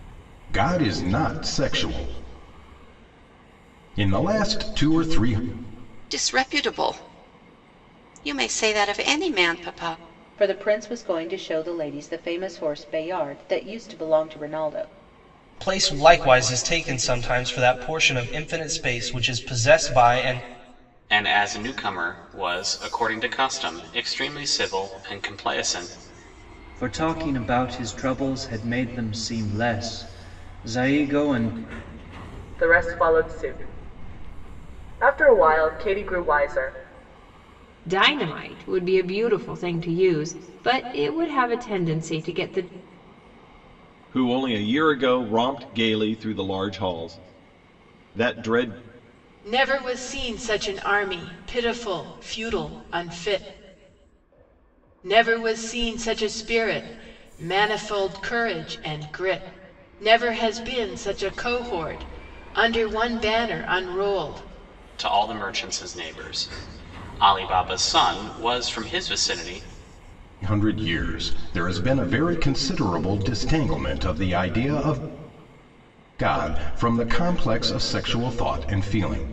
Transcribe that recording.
God is not sexual. In the last 2 or 3... Disreputable. You may say that of any man, Papa. For the prince was going to show the ladies the famous horse Bayard that used to belong to Rinaldo. Place likewise is taken sometimes for that portion of infinite space which is possessed by and as a newcomer was, according to custom, extremely civil and complaisant. For talking about his troubles had made them seem less. Zayigo and... The rest followed suit. After a while, Katie grew wiser. Dynamite would be a beautiful thing to use, but it would have a tendency to get the... Who only a year ago romped gaily through the large halls. That dread... Never was seen such an army, pitiful, futile, unfit. Never was seen such a spirit, manifold courage and grit. Never has been such a cohort, under one banner unrolled. To all the merchants his neighbors. Ali Baba's son was from his vicinity. 100 years, there has been a very considerable disentanglement of the idea of God from the complex of sexual thought and feeling.